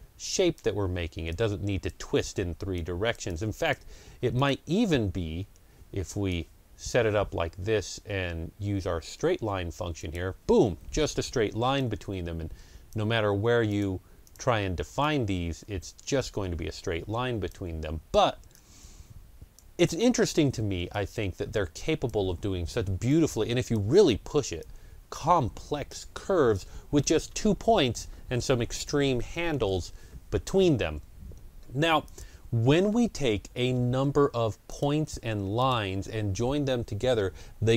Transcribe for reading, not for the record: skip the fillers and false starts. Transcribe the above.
shape that we're making. It doesn't need to twist in 3 directions. In fact, it might even be, if we set it up like this and use our straight line function here, boom, just a straight line between them. And no matter where you try and define these, it's just going to be a straight line between them. But it's interesting to me, I think, that they're capable of doing such beautifully, and if you really push it, complex curves with just 2 points and some extreme handles between them. Now, when we take a number of points and lines and join them together, they